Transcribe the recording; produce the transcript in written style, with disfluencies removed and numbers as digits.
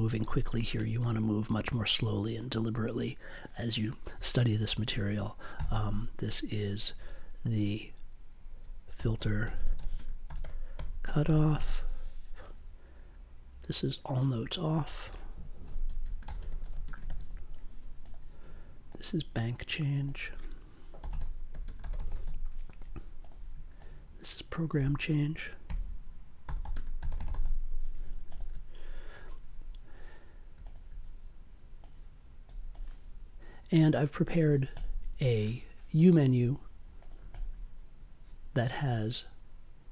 moving quickly here. You want to move much more slowly and deliberately as you study this material. This is the filter cutoff. This is all notes off. This is bank change. This is program change. And I've prepared a U menu that has